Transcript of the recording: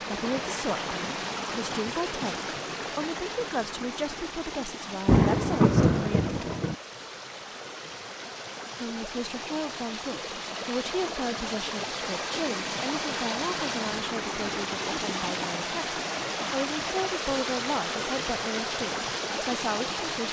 Nothing of the sort, honey. Just do as I tell you. Only bring your gloves to me just before the guests arrive. That's all, said Henrietta. Home with Mr. Harold Van Fleet, for which he acquired possession of the Cape James, and Mrs. Diantha Zenansha declared legal title and by way of taxi. I was installed at Bolivar Lodge with head butler and steward. My salary to conclusion